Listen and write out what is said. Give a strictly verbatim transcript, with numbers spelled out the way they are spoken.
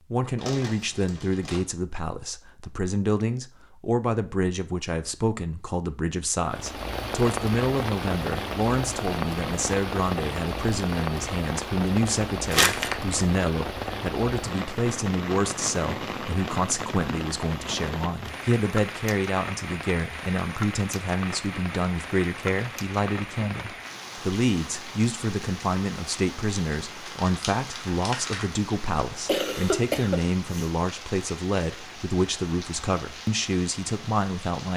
One can only reach them through the gates of the palace, the prison buildings, or by the bridge of which I have spoken, called the Bridge of Sighs. Towards the middle of November, Lawrence told me that Messer Grande had a prisoner in his hands whom the new secretary, Lucinello, had ordered to be placed in the worst cell, and who consequently was going to share mine. He had the bed carried out into the garret, and on pretense of having the sweeping done with greater care, he lighted a candle. The leads, used for the confinement of state prisoners, are in fact the lofts of the ducal palace, and take their name from the large plates of lead with which the roof is covered. In shoes, he took mine without my